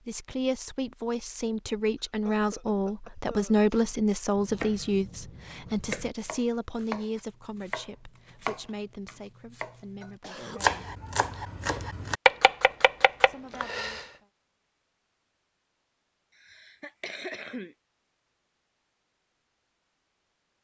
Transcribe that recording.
This clear, sweet voice seemed to reach and rouse all that was noblest in the souls of these youths, and to set a seal upon the years of comradeship which made them sacred and memorable forever. Some of our boys